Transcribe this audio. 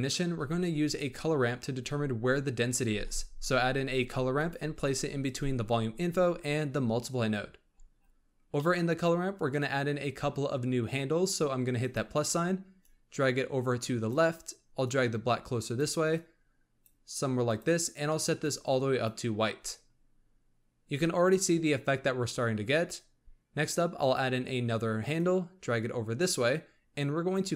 definition, we're going to use a color ramp to determine where the density is. So add in a color ramp and place it in between the volume info and the multiply node. Over in the color ramp, we're going to add in a couple of new handles. So I'm going to hit that plus sign, drag it over to the left. I'll drag the black closer this way, somewhere like this, and I'll set this all the way up to white. You can already see the effect that we're starting to get. Next up, I'll add in another handle, drag it over this way, and we're going to